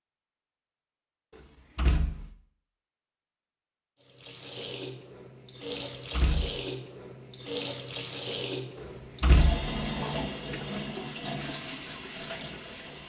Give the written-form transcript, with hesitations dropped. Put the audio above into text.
(no speech)